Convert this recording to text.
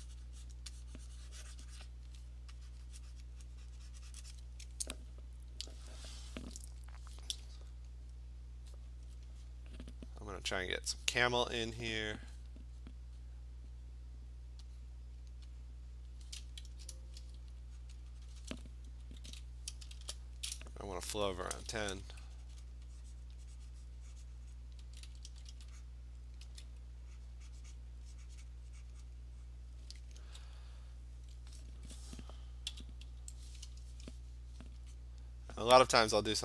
I'm going to try and get some camel in here. I want to flow over around 10. A lot of times I'll do something